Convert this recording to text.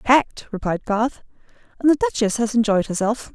"Packed," replied Garth, "and the Duchess has enjoyed herself.